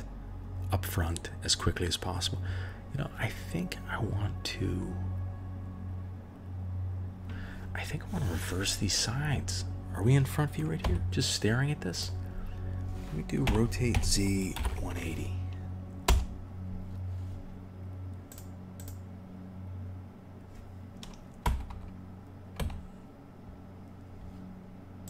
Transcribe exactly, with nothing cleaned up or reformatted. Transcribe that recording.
up front as quickly as possible. You know, I think I want to I think I want to reverse these sides. Are we in front view right here? Just staring at this? Let me do rotate Z one eighty.